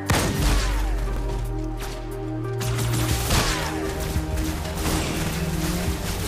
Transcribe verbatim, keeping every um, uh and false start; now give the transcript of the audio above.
(no speech)